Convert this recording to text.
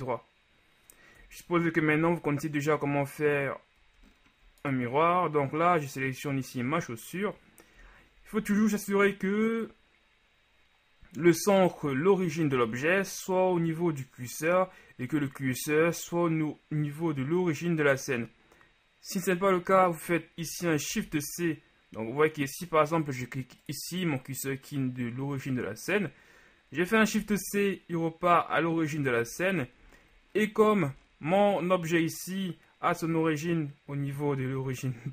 droit. Je suppose que maintenant vous connaissez déjà comment faire un miroir. Donc là, je sélectionne ici ma chaussure. Il faut toujours s'assurer que le centre, l'origine de l'objet soit au niveau du curseur et que le curseur soit au niveau de l'origine de la scène. Si ce n'est pas le cas, vous faites ici un Shift C. Donc vous voyez qu'ici par exemple je clique ici, mon curseur qui est de l'origine de la scène. J'ai fait un Shift C, il repart à l'origine de la scène. Et comme mon objet ici a son origine au niveau de l'origine